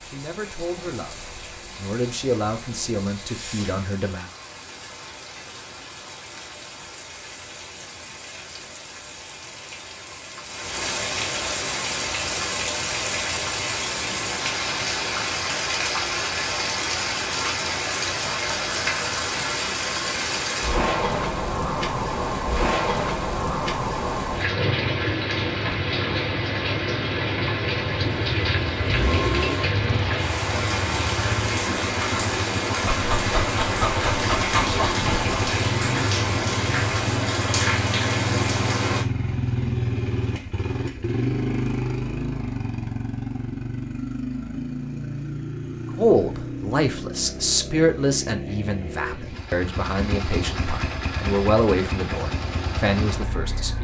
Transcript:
She never told her love, nor did she allow concealment to feed on her demand. Cold, lifeless, spiritless, and even vapid. Carriage behind the impatient party, and were well away from the door. Fanny was the first to speak.